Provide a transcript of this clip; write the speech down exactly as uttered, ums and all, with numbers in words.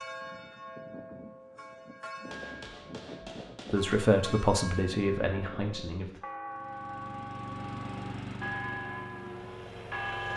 Does refer to the possibility of any heightening of